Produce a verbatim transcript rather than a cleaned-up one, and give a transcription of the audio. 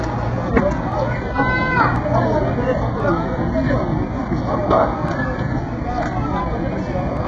(no speech)